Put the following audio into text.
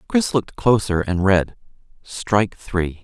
Chris looked closer and read, "Strike 3."